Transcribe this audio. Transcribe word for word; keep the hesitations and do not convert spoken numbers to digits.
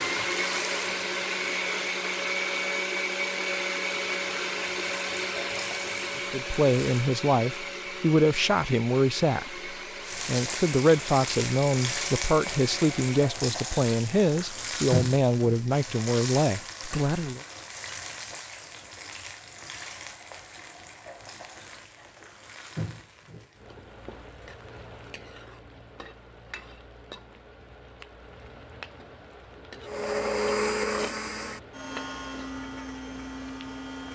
Could play in his life, he would have shot him where he sat. And could the Red Fox have known the part his sleeping guest was to play in his, the old man would have knifed him where he lay. Gladly.